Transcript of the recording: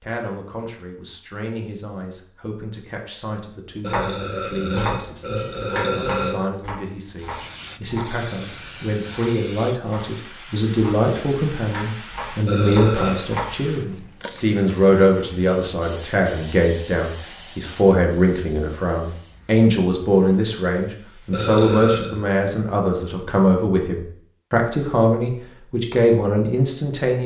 Cad, on the contrary, was straining his eyes, hoping to catch sight of the two ghosts fleeing horses. Not a sign of them did he see. Mrs. Packard, rent-free and light-hearted, was a delightful companion, and the meal passed off cheerily. Stevens rode over to the other side of Tad and gazed down, his forehead wrinkling in a frown. Angel was born in this range, and so were most of the mares and others that have come over with him. Attractive harmony which gave one an instantaneous